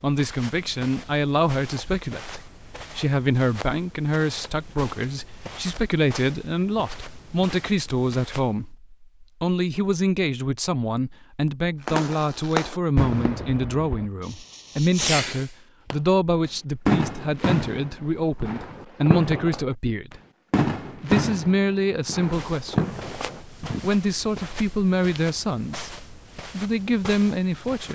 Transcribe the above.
On this conviction, I allow her to speculate. She having her bank and her stockbrokers, she speculated and lost. Monte Cristo was at home. Only he was engaged with someone, and begged Danglars to wait for a moment in the drawing-room. A minute after, the door by which the priest had entered reopened, and Monte Cristo appeared. This is merely a simple question. When this sort of people marry their sons, do they give them any fortune?